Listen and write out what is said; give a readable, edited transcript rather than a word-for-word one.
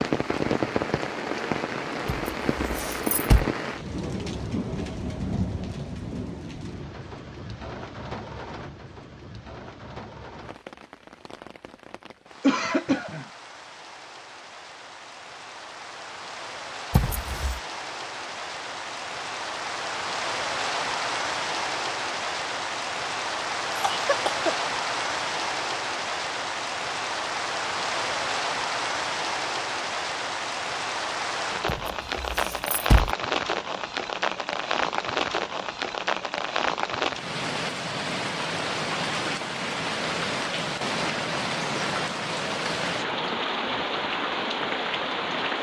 (no speech)